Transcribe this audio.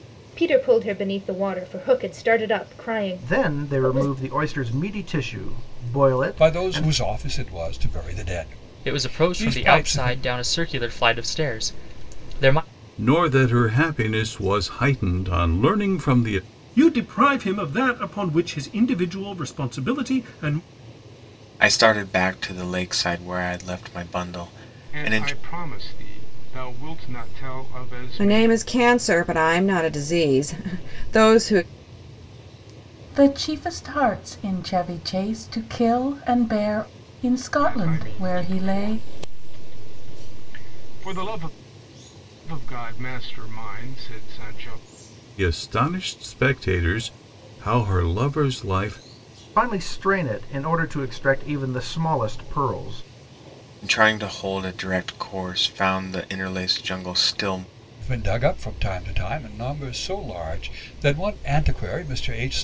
Peter pulled her beneath the water, for Hook had started up, crying. Then they removed the oyster's meaty tissue, boil it... by those whose office it was to bury the dead. It was approached from the outside down a circular flight of stairs. Nor that her happiness was heightened on learning from the... You deprive him of that upon which his individual responsibility and... I started back to the lakeside where I had left my bundle. And I promise thee, thou wilt not tell of as... The name is cancer, but I'm not a disease. Those who... The chiefest hearts in Chevy Chase to kill and bear in Scotland where he lay. For the love of God, master mine, said Sancho. The astonished spectators how her lover's life... Finally strain it in order to extract even the smallest pearls. Trying to hold a direct course, found the interlaced jungle still... been dug up from time to time in numbers so large that one antiquary, Mr. H.